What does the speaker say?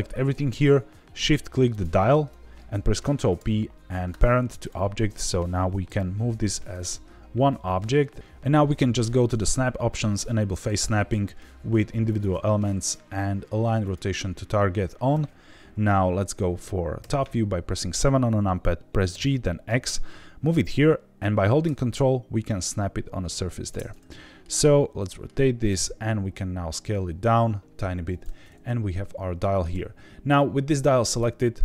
everything here, shift click the dial and press Ctrl P and parent to object. So now we can move this as one object, and now we can just go to the snap options, enable face snapping with individual elements and align rotation to target on. Now let's go for top view by pressing 7 on a numpad, press G, then X, move it here, and by holding Ctrl we can snap it on a surface there. So let's rotate this and we can now scale it down a tiny bit, and we have our dial here. Now with this dial selected,